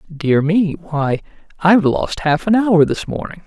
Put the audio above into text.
Dear me, why, I've lost half an hour this morning.